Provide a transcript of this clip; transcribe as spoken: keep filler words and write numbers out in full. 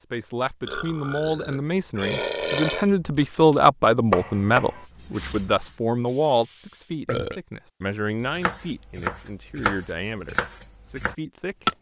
Space left between the mold and the masonry is intended to be filled out by the molten metal, which would thus form the walls six feet in thickness, measuring nine feet in its interior diameter. Six feet thick,